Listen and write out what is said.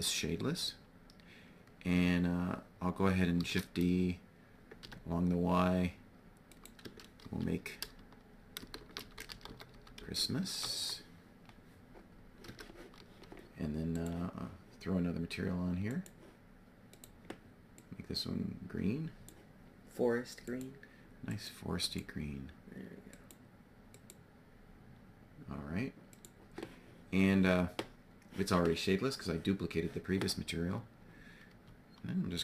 shadeless. And I'll go ahead and Shift D along the Y. We'll make Christmas. And then throw another material on here. Make this one green. Forest green. Nice foresty green. There we go. Alright. And it's already shadeless because I duplicated the previous material. And I'm just